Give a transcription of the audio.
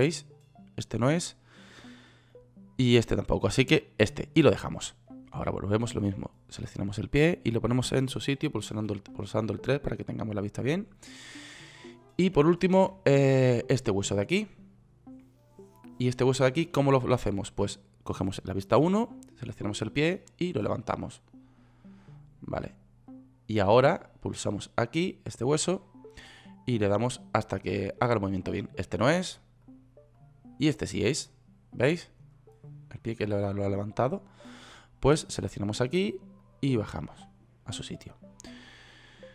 ¿Veis? Este no es. Y este tampoco, así que este. Y lo dejamos. Ahora volvemos lo mismo. Seleccionamos el pie y lo ponemos en su sitio pulsando el 3 para que tengamos la vista bien. Y por último, este hueso de aquí. Y este hueso de aquí, ¿cómo lo hacemos? Pues cogemos la vista 1, seleccionamos el pie y lo levantamos. Vale. Y ahora pulsamos aquí este hueso y le damos hasta que haga el movimiento bien. Este no es. Y este sí es. ¿Veis? El pie que lo ha levantado. Pues seleccionamos aquí y bajamos a su sitio.